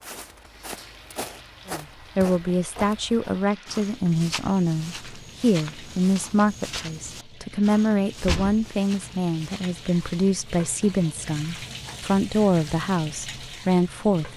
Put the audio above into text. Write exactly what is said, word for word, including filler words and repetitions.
There will be a statue erected in his honor here in this marketplace to commemorate the one famous man that has been produced by Siebenstein. Front door of the house ran forth